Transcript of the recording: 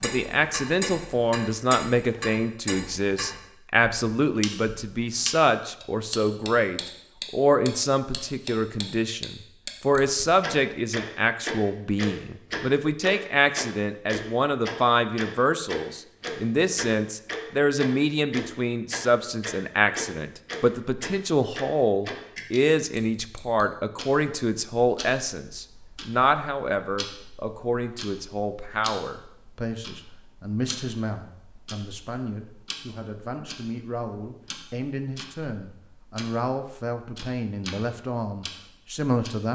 But the accidental form does not make a thing to exist absolutely, but to be such or so great, or in some particular condition. For its subject is an actual being. But if we take accident as one of the 5 universals, in this sense, there is a medium between substance and accident. But the potential whole is in each part according to its whole essence, not, however, according to its whole power. Paces, and missed his man, and the Spaniard, who had advanced to meet Raoul, aimed in his turn, and Raoul felt a pain in the left arm, similar to that